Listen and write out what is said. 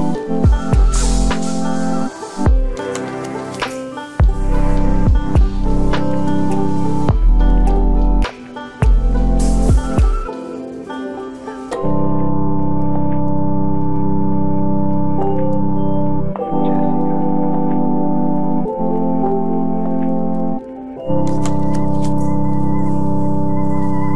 (no speech)